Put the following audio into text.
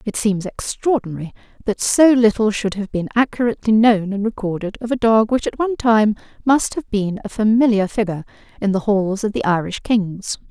It seems extraordinary that so little should have been accurately known and recorded of a dog which at one time must have been a familiar figure in the halls of the Irish kings.